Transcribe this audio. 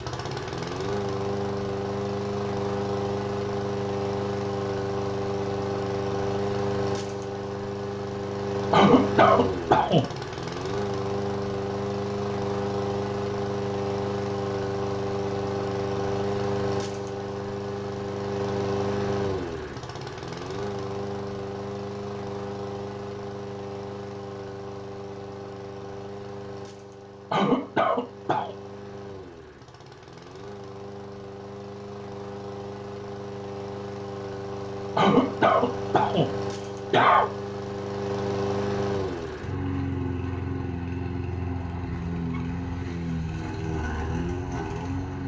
(no speech)